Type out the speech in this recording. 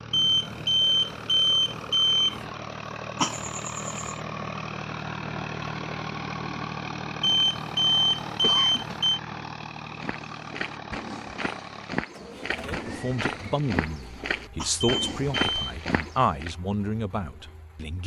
Forms it bundling, his thoughts preoccupied and eyes wandering about.